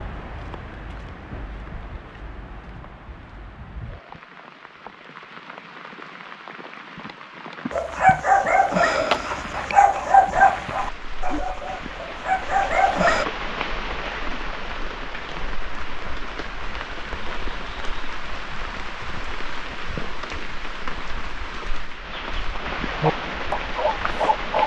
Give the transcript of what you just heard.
(no speech)